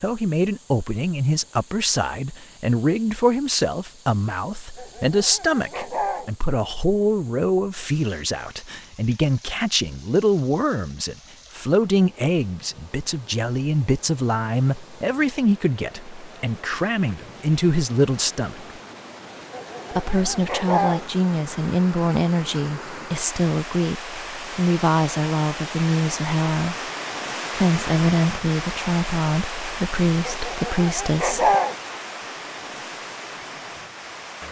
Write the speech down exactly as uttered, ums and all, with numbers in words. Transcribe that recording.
So he made an opening in his upper side and rigged for himself a mouth and a stomach, and put a whole row of feelers out, and began catching little worms and floating eggs and bits of jelly and bits of lime, everything he could get, and cramming them into his little stomach. A person of childlike genius and inborn energy is still a Greek, and revives our love of the muse of Hera. Hence evidently the tripod, the priest, the priestess.